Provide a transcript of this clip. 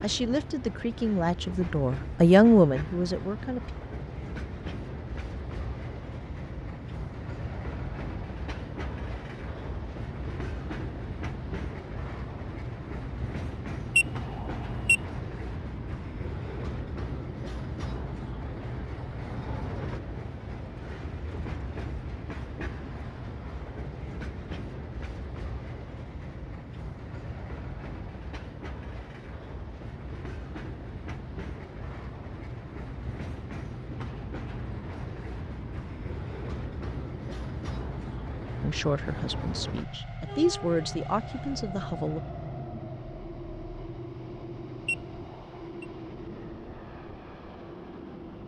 As she lifted the creaking latch of the door, a young woman who was at work on a short her husband's speech. At these words, the occupants of the hovel